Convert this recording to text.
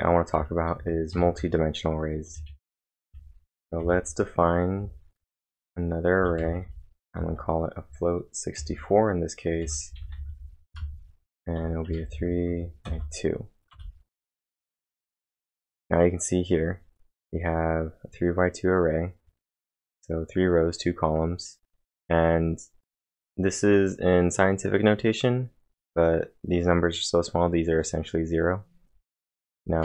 I want to talk about is multi-dimensional arrays. So let's define another array. I'm going to call it a float 64 in this case, and it'll be a 3 by 2. Now you can see here we have a 3 by 2 array, so 3 rows, 2 columns, and this is in scientific notation, but these numbers are so small, these are essentially 0. Now